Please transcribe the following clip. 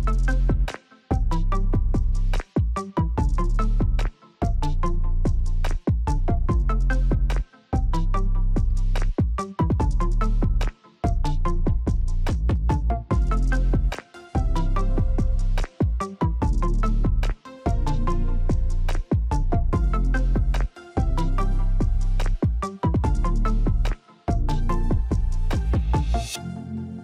(no speech)